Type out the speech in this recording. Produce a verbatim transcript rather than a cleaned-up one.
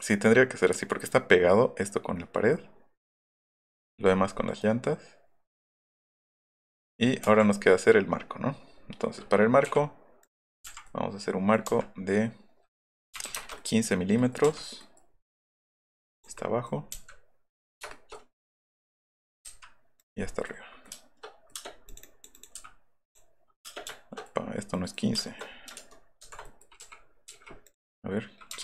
Sí, tendría que ser así porque está pegado esto con la pared. Lo demás con las llantas. Y ahora nos queda hacer el marco, ¿no? Entonces, para el marco, vamos a hacer un marco de quince milímetros. Está abajo. Y hasta arriba. Opa, esto no es quince. A ver,